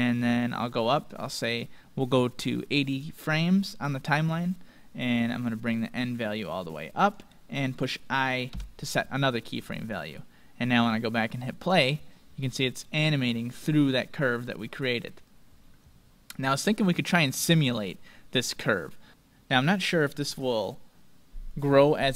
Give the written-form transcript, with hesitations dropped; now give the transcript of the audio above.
and then I'll go up. I'll say we'll go to 80 frames on the timeline, and I'm going to bring the end value all the way up and push I to set another keyframe value. And now when I go back and hit play, you can see it's animating through that curve that we created. Now I was thinking we could try and simulate this curve. Now I'm not sure if this will grow as